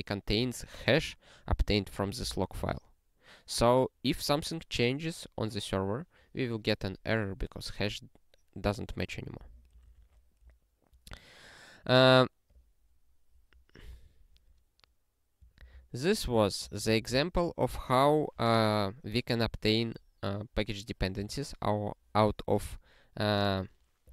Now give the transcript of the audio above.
contains hash obtained from this log file. So if something changes on the server, we will get an error because hash doesn't match anymore. This was the example of how we can obtain package dependencies out of